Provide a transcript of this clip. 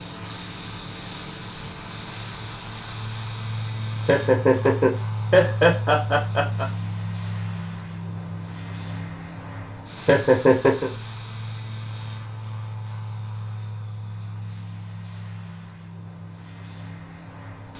(no speech)